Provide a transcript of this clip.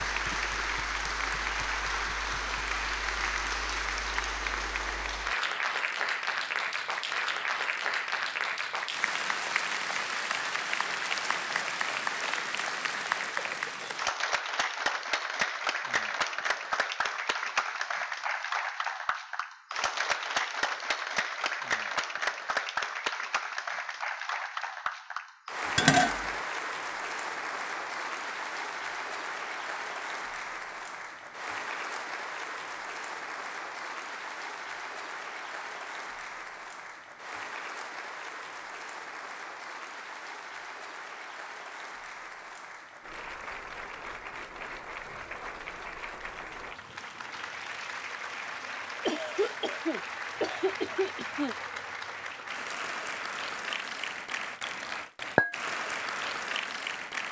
(no speech)